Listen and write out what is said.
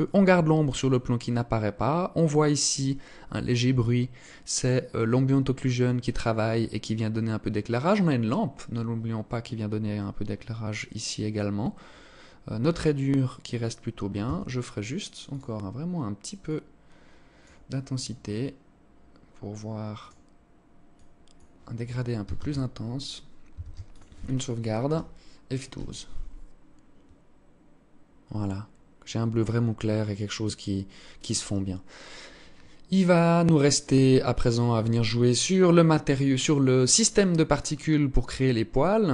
On garde l'ombre sur le plan qui n'apparaît pas. On voit ici un léger bruit, c'est l'ambient occlusion qui travaille et qui vient donner un peu d'éclairage. On a une lampe, ne l'oublions pas, qui vient donner un peu d'éclairage ici également. Notre raidure qui reste plutôt bien. Je ferai juste encore vraiment un petit peu d'intensité pour voir un dégradé un peu plus intense. Une sauvegarde, F12. Voilà, j'ai un bleu vraiment clair et quelque chose qui se fond bien. Il va nous rester à présent à venir jouer sur le matériau, sur le système de particules pour créer les poils.